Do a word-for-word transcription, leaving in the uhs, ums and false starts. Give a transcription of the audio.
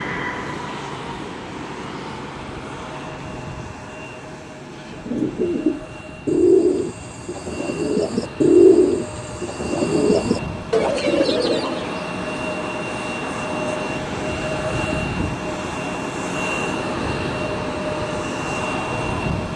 (no speech)